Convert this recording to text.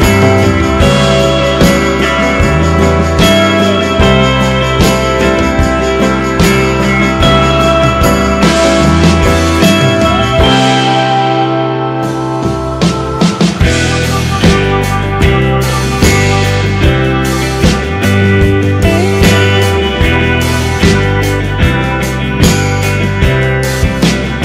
(no speech)